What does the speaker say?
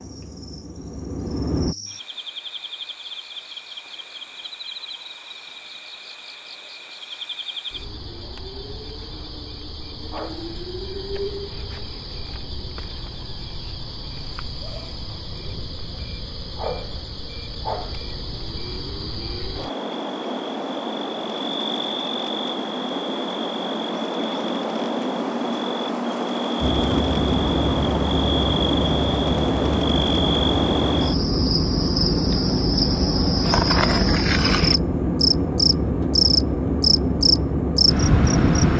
(no speech)